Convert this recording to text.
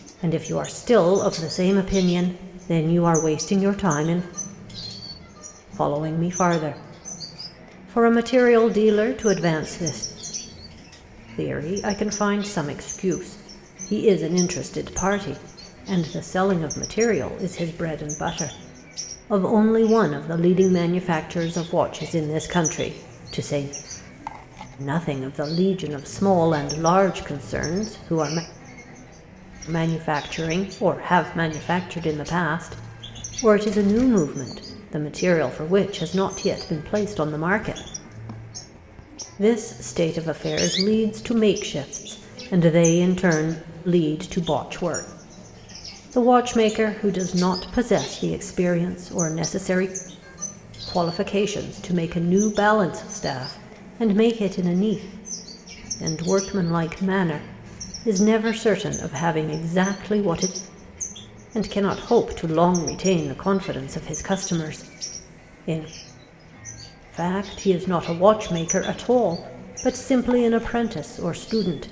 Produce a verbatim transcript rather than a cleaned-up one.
And if you are still of the same opinion, then you are wasting your time in following me farther. For a material dealer to advance this theory, I can find some excuse. He is an interested party, and the selling of material is his bread and butter. Of only one of the leading manufacturers of watches in this country, to say nothing of the legion of small and large concerns who are ma manufacturing or have manufactured in the past, or it is a new movement, the material for which has not yet been placed on the market. This state of affairs leads to makeshifts, and they in turn lead to botch work. The watchmaker who does not possess the experience or necessary qualifications to make a new balance staff and make it in a neat and workmanlike manner is never certain of having exactly what it and cannot hope to long retain the confidence of his customers. In fact, he is not a watchmaker at all, but simply an apprentice or student,